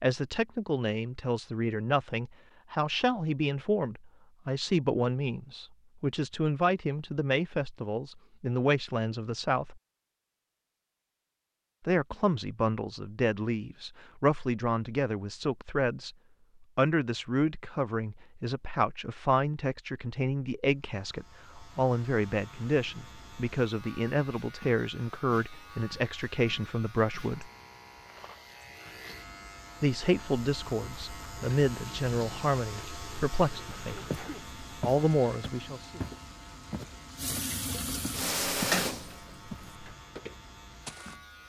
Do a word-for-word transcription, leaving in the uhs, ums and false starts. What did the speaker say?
As the technical name tells the reader nothing, how shall he be informed? I see but one means, which is to invite him to the May festivals in the wastelands of the South. They are clumsy bundles of dead leaves, roughly drawn together with silk threads. Under this rude covering is a pouch of fine texture containing the egg casket, all in very bad condition, because of the inevitable tears incurred in its extrication from the brushwood. These hateful discords, amid the general harmony, perplex the faithful, all the more as we shall see.